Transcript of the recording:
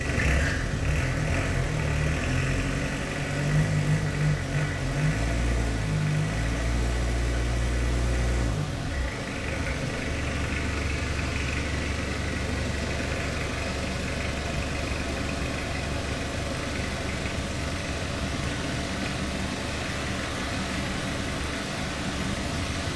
(no speech)